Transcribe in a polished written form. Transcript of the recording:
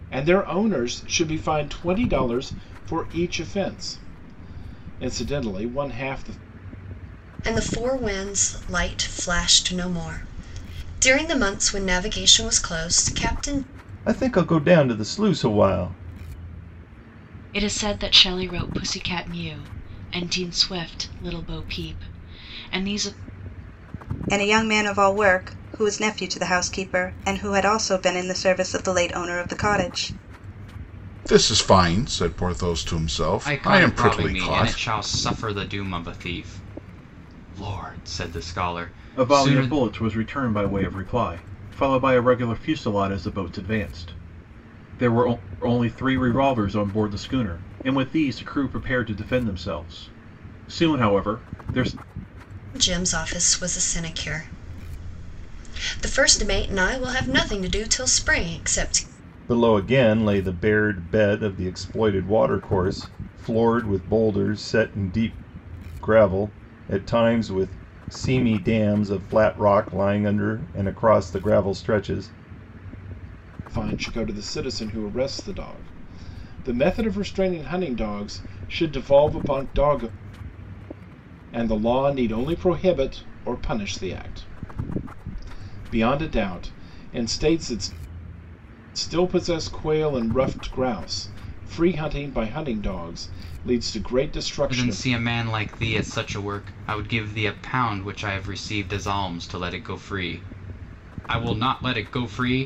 and their owners should be fined $20 for each offense. Incidentally, 1/2 the... And the 4 winds light flashed no more. During the months when navigation was closed, Captain... I think I'll go down to the sluice a while. It is said that Shelley wrote Pussycat Mew, and Dean Swift Little Bo Peep, and these... And a young man of all work, who was nephew to the housekeeper, and who had also been in the service of the late owner of the cottage. This is fine, said Porthos to himself. I am prettily caught. And it shall suffer the doom of a thief. Lord, said the scholar. A volley of bullets was returned by way of reply, followed by a regular fusillade as the boats advanced. There were only 3 revolvers on board the schooner, and with these the crew prepared to defend themselves. Soon, however, Jim's office was a sinecure. The first mate and I will have nothing to do till spring, except... Below again lay the bared bed of the exploited watercourse, floored with boulders set in deep gravel, at times with seamy dams of flat rock lying under and across the gravel stretches. Fine should go to the citizen who arrests the dog. The method of restraining hunting dogs should devolve upon dog, and the law need only prohibit or punish the act. Beyond a doubt, in states that still possess quail and ruffed grouse, free hunting by hunting dogs leads to great destruction. Didn't see a man like thee at such a work. I would give thee £1 which I have received as alms to let it go free. I will not let it go free